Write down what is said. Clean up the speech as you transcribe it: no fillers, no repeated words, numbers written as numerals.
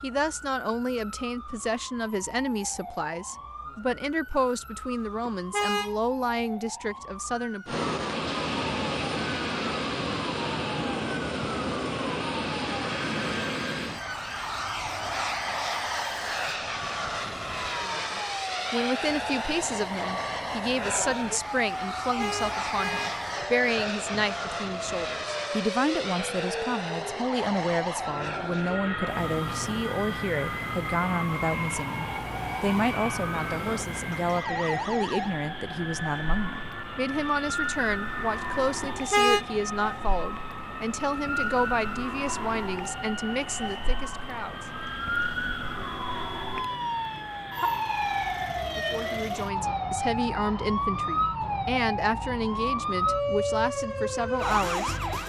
He thus not only obtained possession of his enemies' supplies, but interposed between the Romans and the low-lying district of southern Apulia. When within a few paces of him, he gave a sudden spring and flung himself upon him, burying his knife between his shoulders. He divined at once that his comrades, wholly unaware of his fall, when no one could either see or hear it, had gone on without missing him. They might also mount their horses and gallop away, wholly ignorant that he was not among them. Bid him on his return watch closely to see that he is not followed, and tell him to go by devious windings and to mix in the thickest crowds before he rejoins his heavy armed infantry, and after an engagement which lasted for several hours,